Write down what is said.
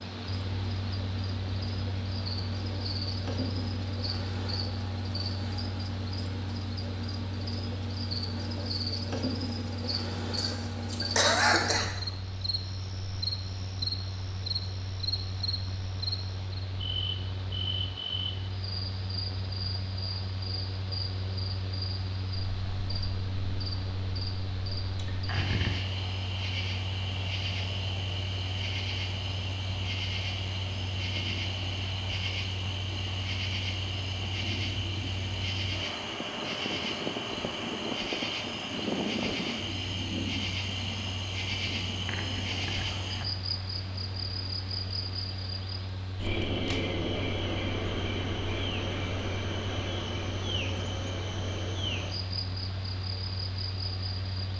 (no speech)